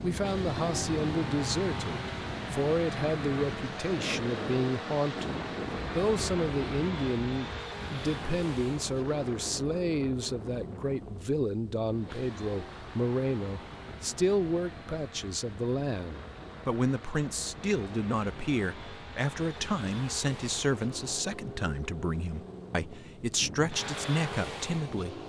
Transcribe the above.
We found the hacienda deserted, for it had the reputation of being haunted. Though some of the Indian dependents are rather slaves of that great villain, Don Pedro Moreno, still worked patches of the land. But when the prince still did not appear, after a time he sent his servants a second time to bring him. It stretched its neck up timidly,